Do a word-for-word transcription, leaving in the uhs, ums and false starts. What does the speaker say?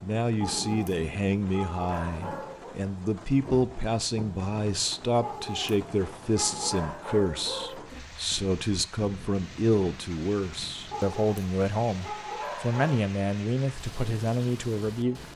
Now you see they hang me high, and the people passing by stop to shake their fists and curse. So 'tis come from ill to worse. They're holding you at home. For many a man leaneth to put his enemy to a rebuke,